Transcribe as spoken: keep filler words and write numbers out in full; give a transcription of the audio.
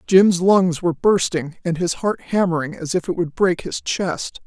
Jim's lungs were bursting and his heart hammering as if it would break his chest.